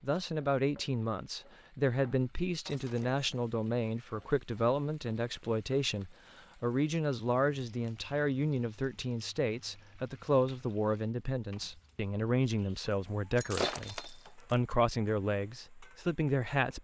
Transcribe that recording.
Thus, in about 18 months, there had been pieced into the national domain for quick development and exploitation a region as large as the entire Union of 13 states at the close of the War of Independence, and arranging themselves more decorously, uncrossing their legs, slipping their hats